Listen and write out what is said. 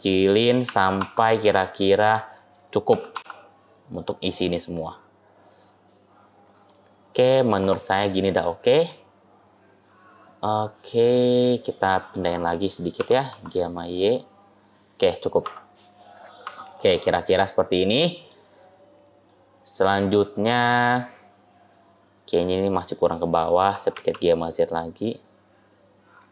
kecilin sampai kira-kira cukup untuk isi ini semua. Oke, menurut saya gini dah oke. Oke, kita pindahin lagi sedikit ya, G sama Y. Oke, cukup. Oke, kira-kira seperti ini. Selanjutnya, kayaknya ini masih kurang ke bawah. Saya pencet G sama Z lagi.